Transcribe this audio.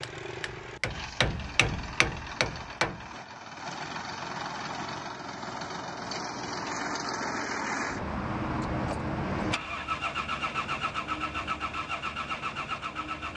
(no speech)